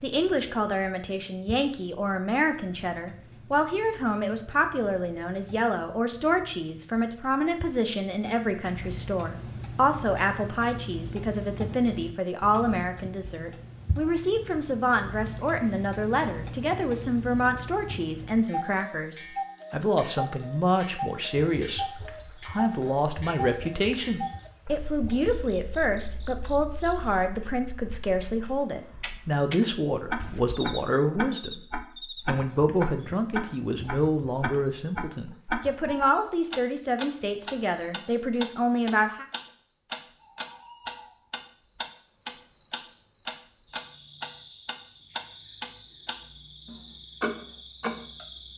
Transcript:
The English called our imitation Yankee or American Cheddar, while here at home it was popularly known as yellow or store cheese from its prominent position in every country store. Also apple pie cheese because of its affinity for the all-American dessert. We received from Savant Brest Orton another letter, together with some Vermont store cheese and some crackers. I've lost something much more serious. I've lost my reputation. It flew beautifully at first, but pulled so hard the prince could scarcely hold it. Now this water was the water of wisdom, and when Bobo had drunk it, he was no longer a simpleton. Yet putting all of these 37 states together, they produce only about half.